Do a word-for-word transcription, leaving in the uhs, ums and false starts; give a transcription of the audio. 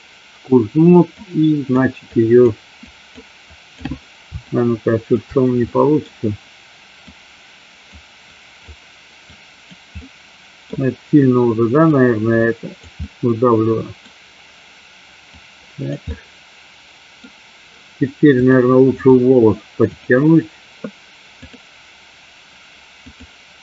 курнут и значит ее, а ну-ка, тут целом не получится. Это сильно уже, да, наверное, это выдавливаю. Так. Теперь, наверное, лучше волос подтянуть.